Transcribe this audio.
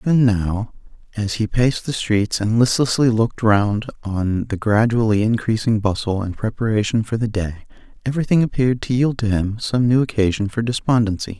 And now, as he paced the streets and listlessly looked round on the gradually increasing bustle and preparation for the day, everything appeared to yield to him some new occasion for despondency.